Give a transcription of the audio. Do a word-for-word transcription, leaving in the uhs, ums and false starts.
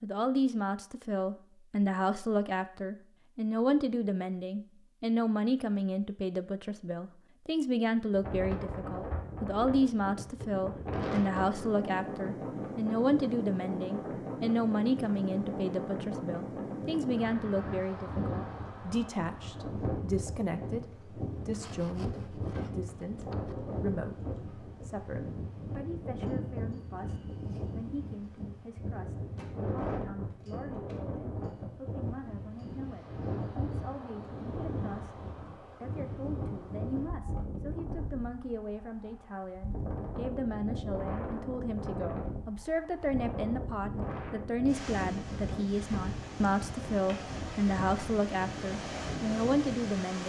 with all these mouths to fill, and the house to look after, and no one to do the mending, and no money coming in to pay the butcher's bill, things began to look very difficult. With all these mouths to fill, and the house to look after, and no one to do the mending, and no money coming in to pay the butcher's bill, things began to look very difficult. Detached, disconnected, disjoined, distant, remote, separate. Freddy Fisher fairly fussed when he came to his crust, falling on the floor hoping Mother wouldn't know it. Oops, all day to eat the crust. If you're told to, then you must. So he took the monkey away from the Italian, gave the man a shilling, and told him to go. Observe the turnip in the pot, the turnip is glad that he is not. Mouths to fill, and the house to look after, and no one to do the mending.